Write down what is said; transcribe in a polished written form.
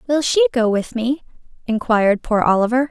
"Will she go with me?" inquired poor Oliver.